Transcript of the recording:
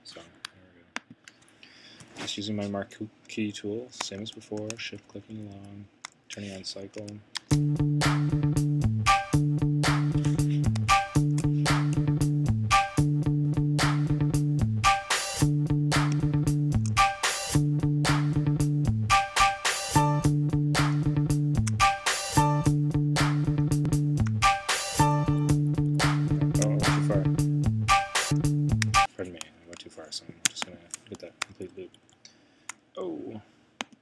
So there we go. Just using my marquee tool, same as before, shift clicking along, turning on cycle. Pardon me, I went too far, so I'm just going to get that complete loop. Oh.